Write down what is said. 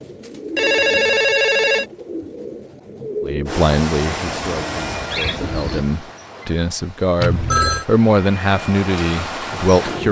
Blindly, he stroked his held him. Emptiness of garb, or more than half nudity, dwelt